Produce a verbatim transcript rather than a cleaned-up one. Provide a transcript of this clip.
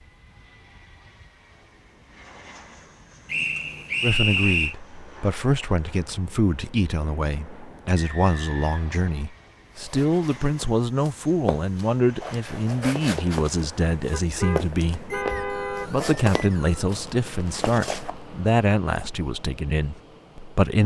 Griffin agreed, but first went to get some food to eat on the way, as it was a long journey. Still, the prince was no fool, and wondered if indeed he was as dead as he seemed to be. But the captain lay so stiff and stark that at last he was taken in. But in